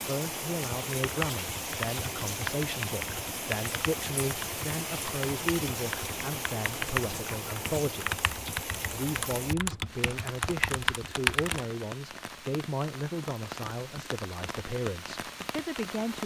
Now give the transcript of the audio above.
First he allowed me a grammar, then a conversation book, then a dictionary, then a prose reading book, and then a poetical anthology. These volumes, being an addition to the 2 ordinary ones, gave my little domicile a civilized appearance. Hither began to